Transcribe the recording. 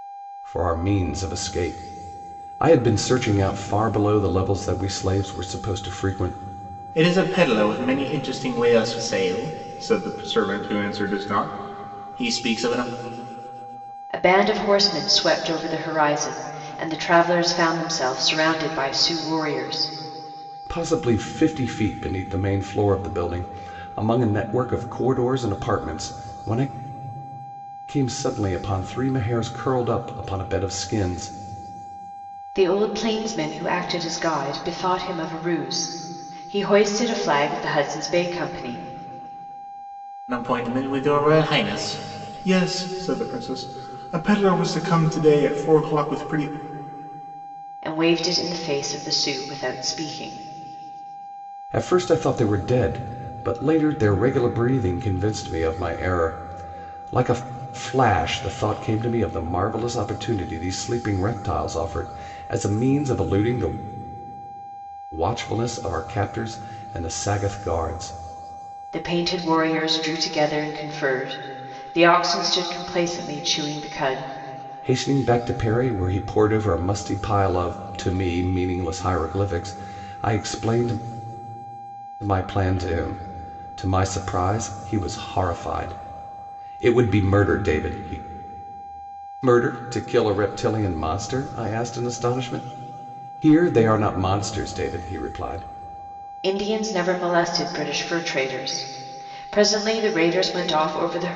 for our means of escape. I had been searching out far below the levels that we slaves were supposed to frequent. "It is a peddler with many interesting wares for sale," said the servant who answered his knock. "He speaks of an..." A band of horsemen swept over the horizon, and the travelers found themselves surrounded by Sioux warriors. Possibly 50 feet beneath the main floor of the building, among a network of corridors and apartments, when I came suddenly upon 3 Mahars curled up upon a bed of skins. The old plainsman who acted as guide bethought him of a ruse. He hoisted a flag of the Hudson's Bay Company. "An appointment with your Royal Highness?" "Yes," said the princess. "A peddler was to come today at 4 o'clock with pretty..." and waved it in the face of the Sioux without speaking. At first I thought they were dead, but later their regular breathing convinced me of my error. Like a flash the thought came to me of the marvelous opportunity these sleeping reptiles offered as a means of eluding the watchfulness of our captors and the Sagoth guards. The painted warriors drew together and conferred. The oxen stood complacently chewing the cud. Hastening back to Perry, where he pored over a musty pile of, to me, meaningless hieroglyphics, I explained my plan to him. To my surprise, he was horrified. "It would be murder, David," he... "Murder? To kill a reptilian monster?" I asked in astonishment. "Here they are not monsters, David," he replied. Indians never molested British fur traders. Presently the raiders went off over the